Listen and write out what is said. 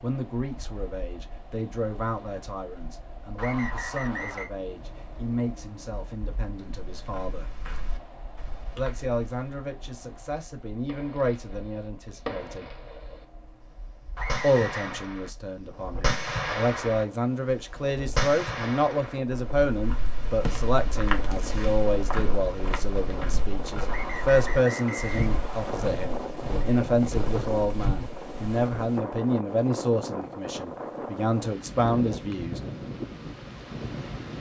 When the Greeks were of age, they drove out their tyrants, and when the son is of age, he makes himself independent of his father. Alexei Alexandrovich's success had been even greater than he had anticipated. All attention was turned upon him. Alexei Alexandrovich cleared his throat, and not looking at his opponent, but selecting, as he always did while he was delivering his speeches, the first person sitting opposite him, an inoffensive little old man, who never had an opinion of any sort in the commission, began to expound his views.